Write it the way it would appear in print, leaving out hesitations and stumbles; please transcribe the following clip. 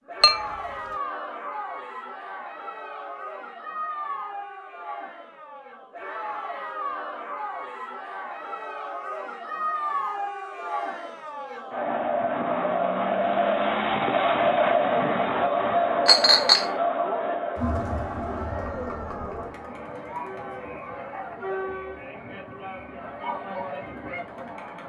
(no speech)